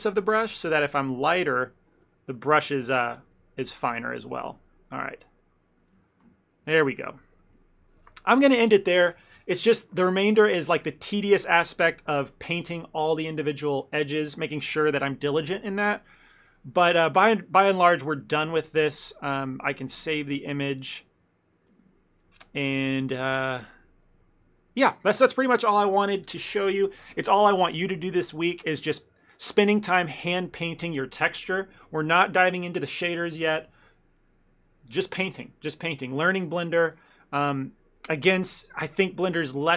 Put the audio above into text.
of the brush so that if I'm lighter, the brush is finer as well. All right, there we go. I'm going to end it there. It's just the remainder is like the tedious aspect of painting all the individual edges, making sure that I'm diligent in that. But by and large, we're done with this. I can save the image. And yeah, that's pretty much all I wanted to show you. It's all I want you to do this week is just spending time hand painting your texture. We're not diving into the shaders yet. Just painting, learning Blender. Again, I think Blender's less